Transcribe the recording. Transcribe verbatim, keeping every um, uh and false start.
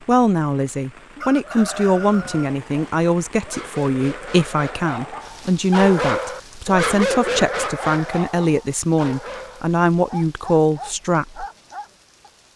Well now, Lizzie, when it comes to your wanting anything, I always get it for you, if I can, and you know that. But I sent off cheques to Frank and Elliot this morning, and I'm what you'd call strapped.